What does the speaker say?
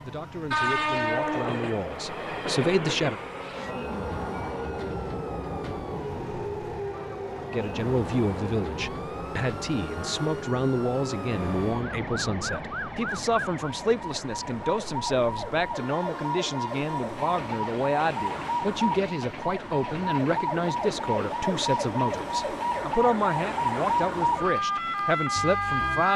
The doctor and Sir Richmond walked around the walls, surveyed the shadow, get a general view of the village, had tea, and smoked around the walls again in the warm April sunset. People suffering from sleeplessness can dose themselves back to normal conditions again with Wagner the way I did. What you get is a quite open and recognized discord of two sets of motives. I put on my hat and walked out refreshed, having slept from 5